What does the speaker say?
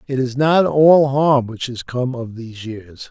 It is not all harm which has come of these years.